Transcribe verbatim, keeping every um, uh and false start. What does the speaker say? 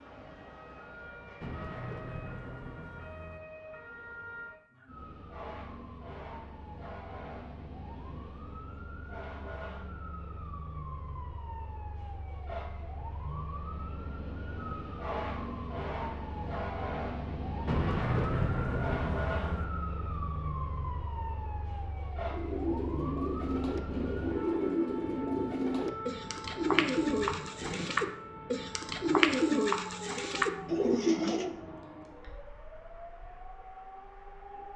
(no speech)